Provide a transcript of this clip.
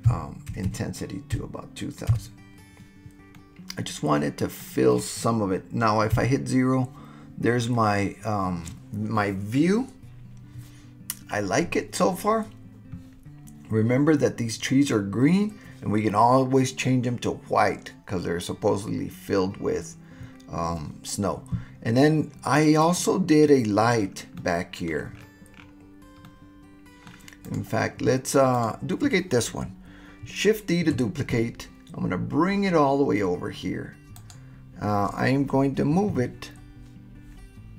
intensity to about 2000. I just wanted to fill some of it. Now if I hit 0, there's my my view. I like it so far. Remember that these trees are green, and we can always change them to white because they're supposedly filled with snow. And then I also did a light back here. In fact, let's duplicate this one. Shift D to duplicate. I'm going to bring it all the way over here. I am going to move it